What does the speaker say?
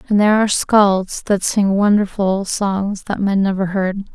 and there are skalds that sing wonderful songs that men never heard.